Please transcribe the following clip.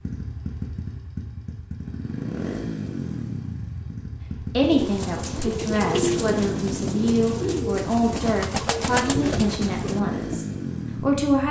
Anything that was picturesque, whether it was a view or an old church, caught his attention at once, or to a